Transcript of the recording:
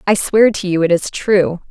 I swear to you it is true.